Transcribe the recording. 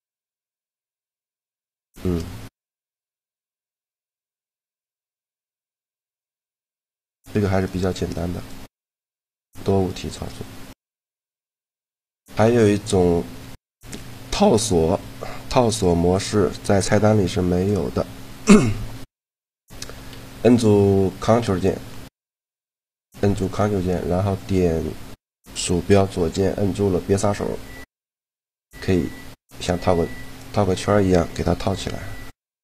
这个还是比较简单的多舞题操作。还有一种套索模式，在菜单里是没有的。摁住 Ctrl 键，然后点鼠标左键摁住了别撒手，可以像套个圈一样给它套起来。